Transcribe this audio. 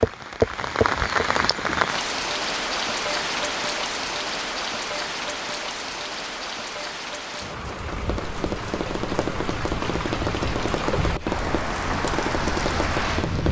(no speech)